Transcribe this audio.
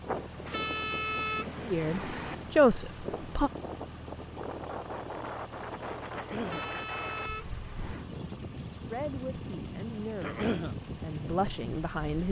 Weird. Joseph. Red with heat and nervous, and blushing behind his